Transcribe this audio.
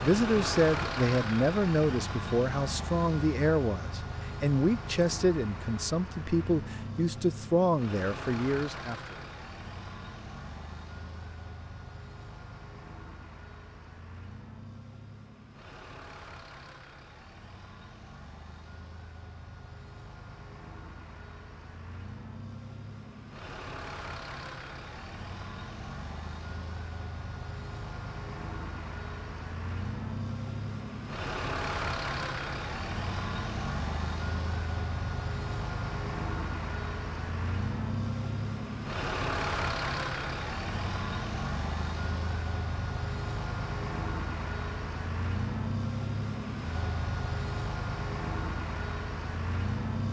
Visitors said they had never noticed before how strong the air was, and weak-chested and consumptive people used to throng there for years after.